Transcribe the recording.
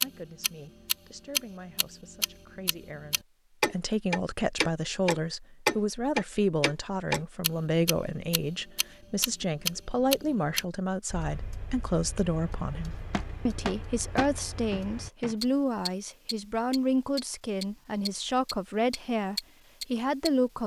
My goodness me, disturbing my house with such a crazy errand. And taking old Ketch by the shoulders, who was rather feeble and tottering from lumbago and age, Mrs. Jenkins politely marshalled him outside and closed the door upon him. His earth stains, his blue eyes, his brown wrinkled skin, and his shock of red hair, he had the look